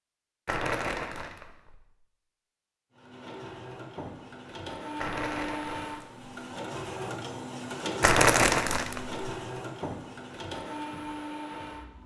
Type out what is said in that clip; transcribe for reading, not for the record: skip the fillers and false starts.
(no speech)